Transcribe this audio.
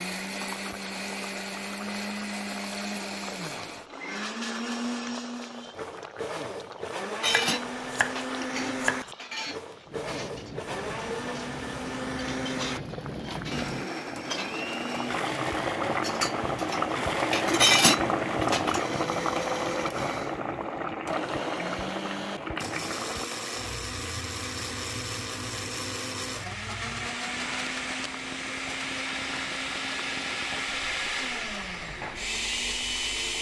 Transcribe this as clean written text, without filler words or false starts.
(no speech)